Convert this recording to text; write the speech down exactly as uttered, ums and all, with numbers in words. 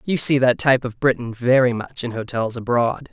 You see that type of Briton very much in hotels abroad.